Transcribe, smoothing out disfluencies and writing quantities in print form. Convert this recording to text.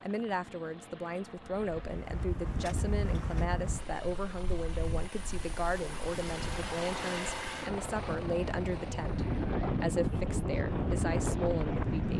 A minute afterwards, the blinds were thrown open, and through the jessamine and clematis that overhung the window, one could see the garden ornamented with lanterns and the supper laid under the tent, as if fixed there, his eyes swollen with weeping.